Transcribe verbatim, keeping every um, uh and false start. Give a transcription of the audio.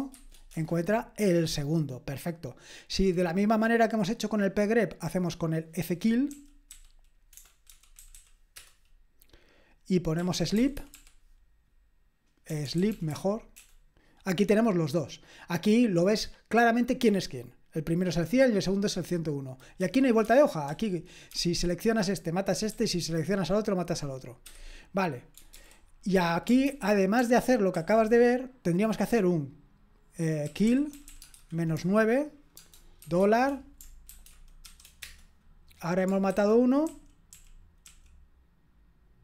encuentra el segundo. Perfecto. Si de la misma manera que hemos hecho con el pgrep hacemos con el fkill y ponemos sleep, sleep mejor, aquí tenemos los dos. Aquí lo ves claramente quién es quién. El primero es el cien y el segundo es el ciento uno. Y aquí no hay vuelta de hoja. Aquí si seleccionas este, matas este, y si seleccionas al otro, matas al otro. Vale. Y aquí, además de hacer lo que acabas de ver, tendríamos que hacer un eh, kill menos nueve dólar. Ahora hemos matado uno.